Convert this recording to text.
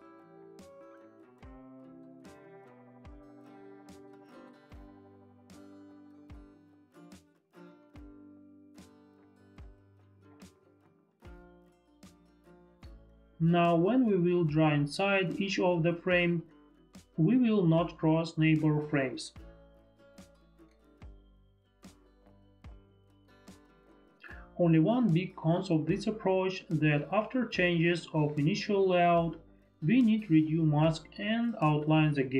Now when we will draw inside each of the frame, we will not cross neighbor frames. Only one big con of this approach that after changes of initial layout, we need to redo mask and outlines again.